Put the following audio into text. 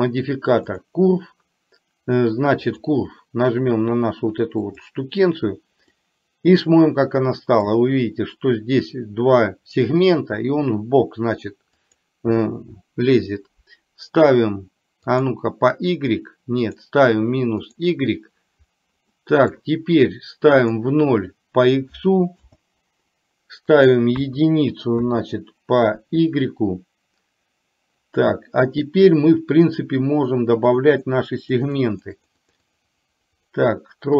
модификатор Curve. Значит, Curve нажмем на нашу вот эту вот штукенцию и смотрим, как она стала. Вы видите, что здесь два сегмента, и он в бок, значит, лезет. Ставим, а ну-ка, по Y. Нет, ставим минус Y. Так, теперь ставим в 0 по X. Ставим единицу, значит, по Y. Так, а теперь мы, в принципе, можем добавлять наши сегменты. Так,